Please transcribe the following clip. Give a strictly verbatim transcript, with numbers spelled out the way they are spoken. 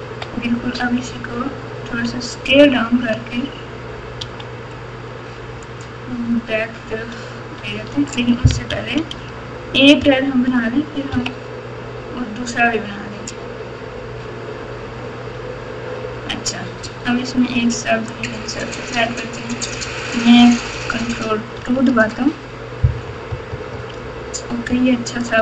बिल्कुल अब इसी को थोड़ा सा स्केल डाउन करके बैक तरफ ले जाते हैं, लेकिन उससे पहले एक टायर हम बना लें, फिर हम और दूसरा भी बना देंगे। अच्छा, अब इसमें एक शब्द शब्द ऐड करते हैं। मैं कंट्रोल टू दबाता हूँ। ओके, ये अच्छा सा